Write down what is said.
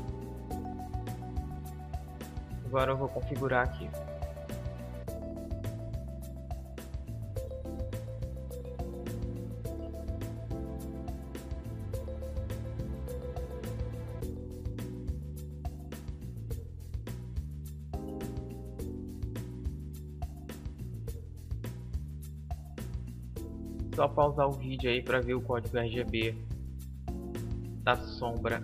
Agora eu vou configurar aqui. Só pausar o vídeo aí para ver o código RGB da sombra